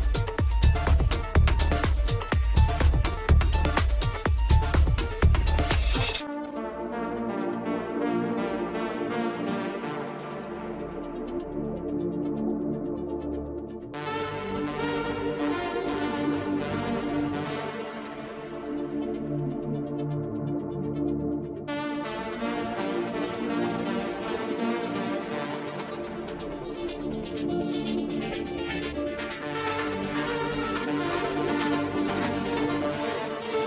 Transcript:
(no speech)